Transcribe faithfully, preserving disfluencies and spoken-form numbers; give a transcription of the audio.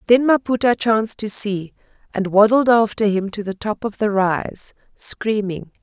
Then Maputa chanced to see, and waddled after him to the top of the rise, screaming,